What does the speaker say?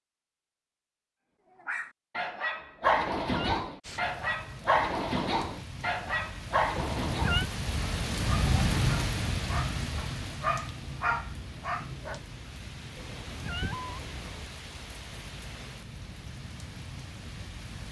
(no speech)